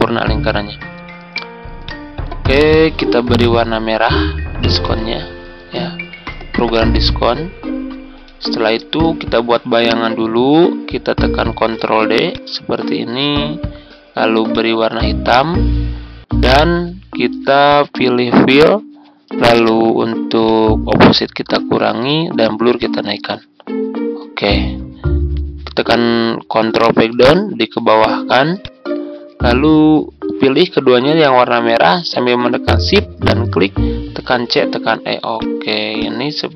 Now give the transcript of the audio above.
sempurna lingkarannya. Oke, kita beri warna merah diskonnya ya, program diskon. Setelah itu kita buat bayangan dulu, kita tekan Ctrl D seperti ini, lalu beri warna hitam dan kita pilih fill, lalu untuk opposite kita kurangi dan blur kita naikkan. Oke, tekan Ctrl backdown dikebawahkan, lalu pilih keduanya yang warna merah sambil menekan shift dan klik, tekan C, tekan E. Oke, ini